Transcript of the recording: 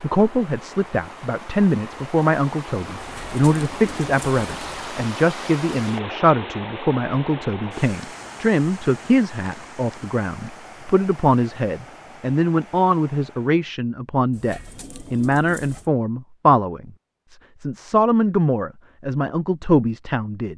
The corporal had slipped out about 10 minutes before my Uncle Toby in order to fix his apparatus and just give the enemy a shot or two before my Uncle Toby came. Trim took his hat off the ground, put it upon his head, and then went on with his oration upon death, in manner and form following. Since Sodom and Gomorrah, as my Uncle Toby's town did.